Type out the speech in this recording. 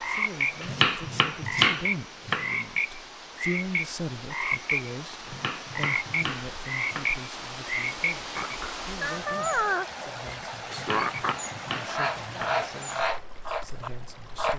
So it was just like a chilled in moment, feeling the set of it at the waist, then patting it from deeply between the pelvis. "Here, wake up," said Hanson, disturbed, and shook him by the shoulder. Said Hanson, disturbed,